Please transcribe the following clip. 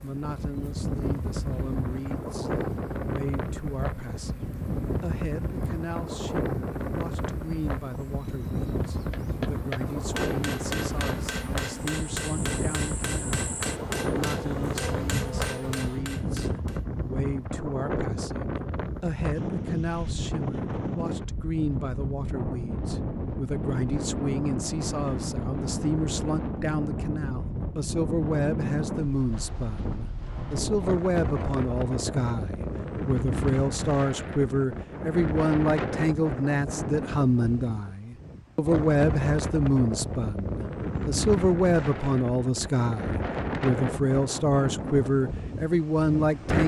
Monotonously the solemn reeds waved to our passing. Ahead, the canals shimmered, washed green by the water weeds. The grinding stream and seesaws, and the steamer slunk down the canal. Monotonously the solemn reeds waved to our passing. Ahead, the canals shimmered, washed green by the water weeds. With a grinding swing and seesaw of sound, the steamer slunk down the canal. A silver web has the moon spun, a silver web upon all the sky, where the frail stars quiver, every one like tangled gnats that hum and die. Silver web has the moon spun, a silver web upon all the sky, where the frail stars quiver, every one like tangled